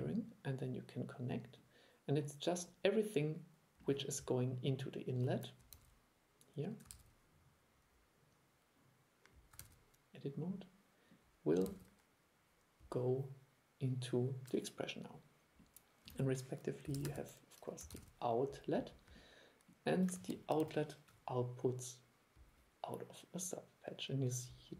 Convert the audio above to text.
and then you can connect, and it's just everything which is going into the inlet here. Edit mode will go into the expression now. And respectively you have of course the outlet, and the outlet outputs out of a sub patch, and you see